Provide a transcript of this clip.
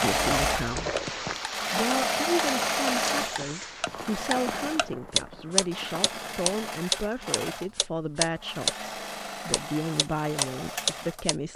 business in the town. There are even some hunters who sell hunting caps ready shot, torn and perforated for the bad shots. But the only buyer known is the chemist